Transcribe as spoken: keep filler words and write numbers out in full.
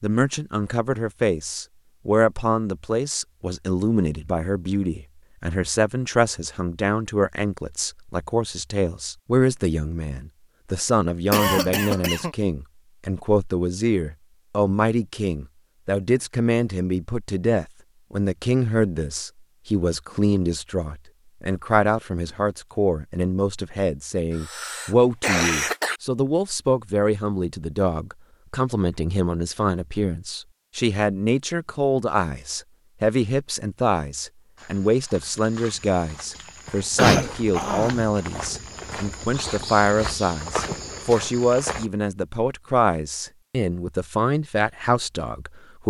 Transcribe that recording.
The merchant uncovered her face, whereupon the place was illuminated by her beauty, and her seven tresses hung down to her anklets like horses' tails. "Where is the young man, the son of yonder magnanimous king?" And quoth the Wazir, "O mighty king, thou didst command him be put to death." When the king heard this, he was clean distraught, and cried out from his heart's core and in most of head, saying, "Woe to you!" So the wolf spoke very humbly to the dog, complimenting him on his fine appearance. She had nature-cold eyes, heavy hips and thighs, and waist of slenderest guise. Her sight healed all maladies, and quenched the fire of sighs. For she was, even as the poet cries, in with the fine fat house dog,